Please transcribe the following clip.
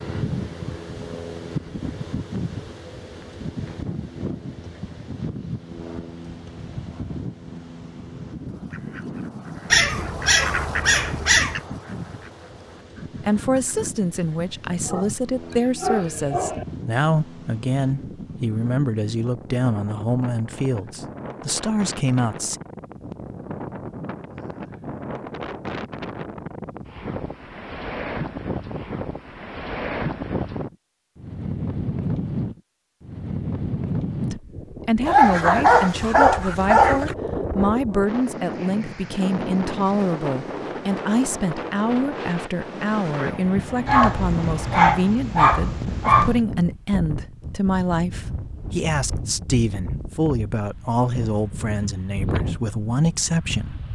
and for assistance in which I solicited their services. Now, again, he remembered as he looked down on the homeland fields. The stars came out. And having a wife and children to provide for, my burdens at length became intolerable, and I spent hour after hour in reflecting upon the most convenient method of putting an end to my life. He asked Stephen fully about all his old friends and neighbors, with one exception.